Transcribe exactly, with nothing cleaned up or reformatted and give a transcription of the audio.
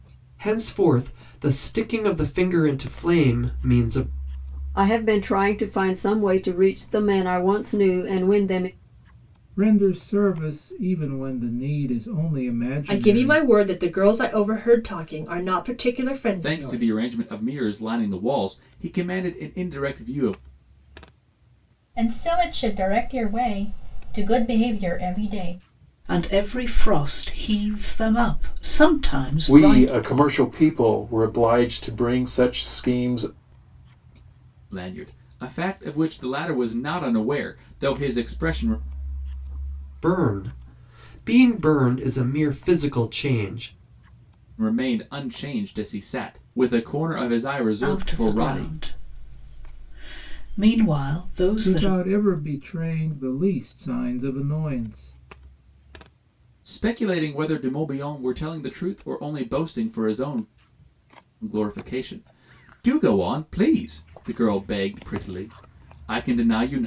Henceforth the sticking of the finger into flame means a... I have been trying to find some way to reach the men I once knew and win them. Render service even when the need is only imaginary. I give you my word that the girls I overheard talking are not particular friends Thanks of yours. To the arrangement of mirrors lining the walls, he commanded an indirect view of... And so it should direct your way to good behavior every day. And every frost heaves them up, sometimes... We, right... a commercial people, were obliged to bring such schemes... Lanyard, a fact of which the latter was not unaware, though his expression... Burn. Being burned is a mere physical change. Remained unchanged as he sat, with a corner of his eye reserved for Roddy. Meanwhile, those without that... ever betraying the least signs of annoyance. Speculating whether de Morbihan were telling the truth or only boasting for his own glorification. Do go on, please, the girl begged prettily. I can deny you